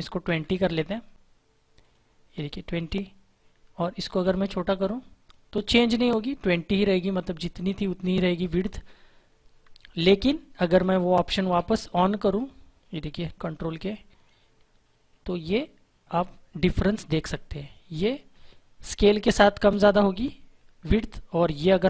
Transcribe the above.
इसको 20 कर लेते हैं, ये देखिए 20, और इसको अगर मैं छोटा करूं तो चेंज नहीं होगी, 20 ही रहेगी, मतलब जितनी थी उतनी ही रहेगी विड्थ। लेकिन अगर मैं वो ऑप्शन वापस ऑन करूं, ये देखिए कंट्रोल के, तो ये आप डिफरेंस देख सकते हैं, ये स्केल के साथ कम ज़्यादा होगी विड्थ, और ये अगर